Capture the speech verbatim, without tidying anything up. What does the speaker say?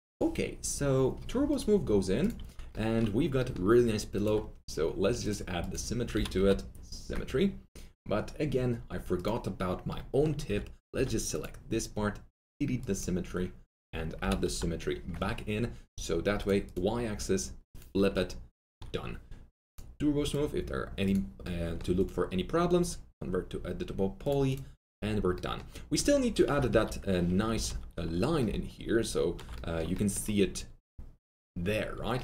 Okay, so Turbo Smooth goes in, and we've got a really nice pillow. So let's just add the symmetry to it. Symmetry. But again, I forgot about my own tip. Let's just select this part, delete the symmetry, and add the symmetry back in. So that way, Y-axis, flip it, done. Turbo Smooth, if there are any, uh, to look for any problems, convert to editable poly, and we're done. We still need to add that uh, nice uh, line in here, so uh, you can see it there, right?